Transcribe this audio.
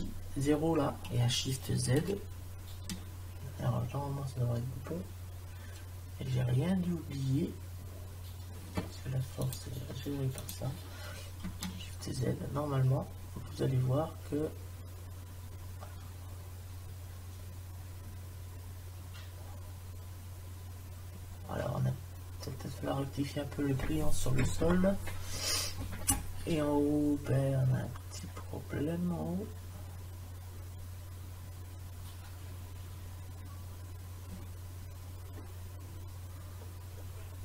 0 là et à Shift Z. Alors normalement ça devrait être bon. Et j'ai rien dû oublier. Parce que la force est gérée par ça. Shift Z. Normalement, vous allez voir que voilà, on a peut-être falloir rectifier un peu le pliant sur le sol. Et en haut, ben, on a un petit problème en haut.